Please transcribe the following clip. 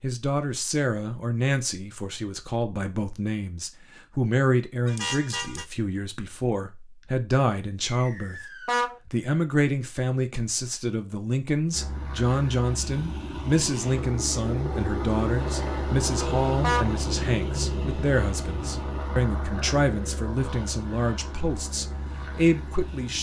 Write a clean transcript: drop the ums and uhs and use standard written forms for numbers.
His daughter Sarah, or Nancy, for she was called by both names, who married Aaron Grigsby a few years before, had died in childbirth. The emigrating family consisted of the Lincolns, John Johnston, Mrs. Lincoln's son and her daughters, Mrs. Hall and Mrs. Hanks, with their husbands. During the contrivance for lifting some large posts, Abe quickly